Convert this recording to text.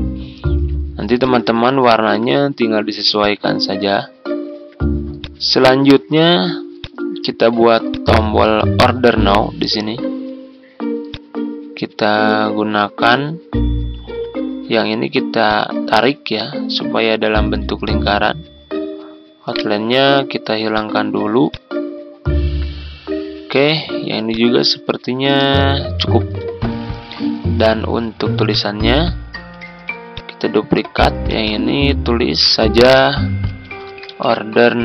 Nanti teman-teman warnanya tinggal disesuaikan saja. Selanjutnya kita buat tombol order now di sini. Kita gunakan yang ini, kita tarik ya supaya dalam bentuk lingkaran. Outline-nya kita hilangkan dulu. Oke, yang ini juga sepertinya cukup. Dan untuk tulisannya kita duplikat, yang ini tulis saja order